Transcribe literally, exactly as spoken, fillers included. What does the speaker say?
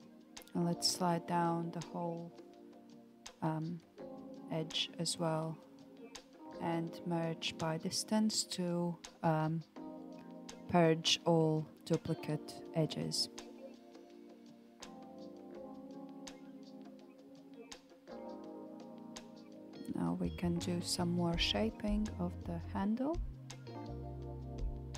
And let's slide down the whole um, edge as well and merge by distance to um, purge all duplicate edges. Now we can do some more shaping of the handle.